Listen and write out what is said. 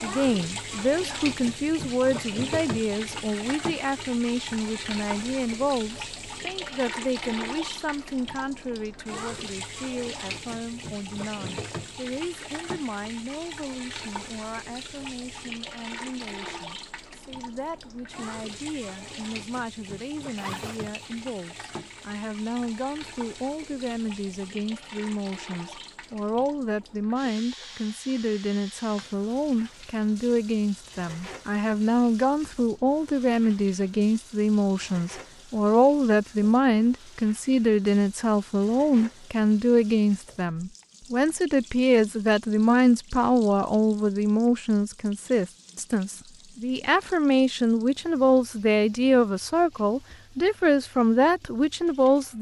Again, those who confuse words with ideas or with the affirmation which an idea involves think that they can wish something contrary to what they feel, affirm, or deny. There is in the mind no evolution or affirmation and negation, save that which an idea, inasmuch as it is an idea, involves. I have now gone through all the remedies against the emotions, or all that the mind, considered in itself alone, can do against them. I have now gone through all the remedies against the emotions, or all that the mind, considered in itself alone, can do against them. Whence it appears that the mind's power over the emotions consists. The affirmation which involves the idea of a circle differs from that which involves